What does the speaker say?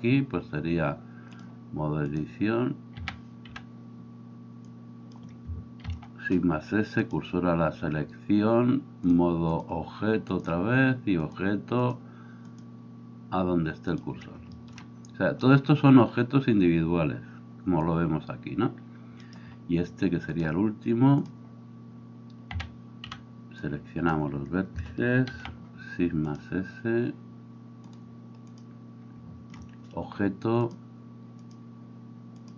aquí, pues sería modo edición, sin más S, cursor a la selección, modo objeto otra vez y objeto a donde esté el cursor. O sea, todo esto son objetos individuales, como lo vemos aquí, ¿no? Y este, que sería el último, seleccionamos los vértices, sin más S, objeto